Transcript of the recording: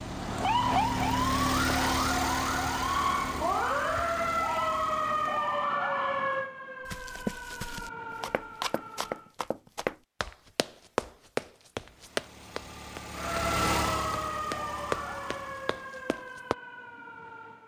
(no speech)